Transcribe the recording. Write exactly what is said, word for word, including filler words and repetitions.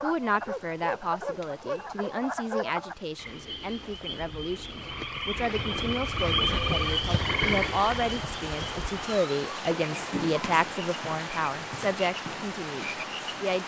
Who would not prefer that possibility to the unceasing agitations and frequent revolutions, which are the continual struggles of petty republics? We have already experienced its utility against the attacks of a foreign power. Subject continued. The